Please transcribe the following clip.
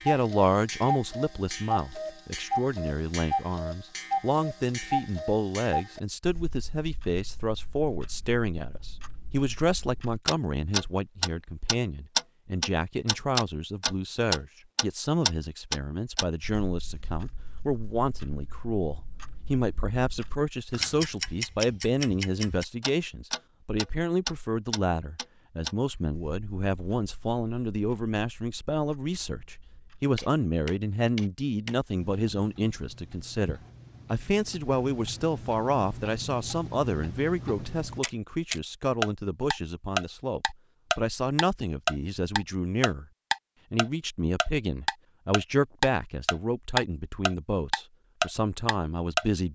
He had a large, almost lipless mouth, extraordinary lank arms, long thin feet and bow legs, and stood with his heavy face thrust forward, staring at us. He was dressed like Montgomery and his white-haired companion, in jacket and trousers of blue serge. Yet some of his experiments, by the journalist's account, were wantonly cruel. He might perhaps have purchased his social peace by abandoning his investigations, but he apparently preferred the latter, as most men would who have once fallen under the overmastering spell of research. He was unmarried, and had indeed nothing but his own interest to consider. I fancied while we were still far off that I saw some other and very grotesque-looking creatures scuttle into the bushes upon the slope, but I saw nothing of these as we drew nearer, and he reached me a piggin. I was jerked back as the rope tightened between the boats. For some time I was busy